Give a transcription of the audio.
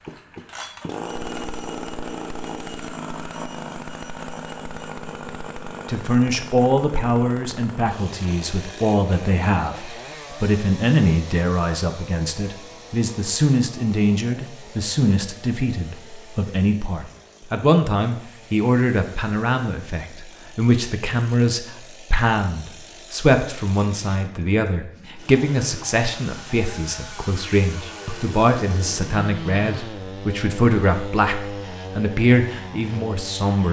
To furnish all the powers and faculties with all that they have. But if an enemy dare rise up against it, it is the soonest endangered, the soonest defeated of any part. At one time, he ordered a panorama effect, in which the cameras panned, swept from one side to the other, giving a succession of faces at close range. Dubart in his satanic red, which would photograph black and appear even more somber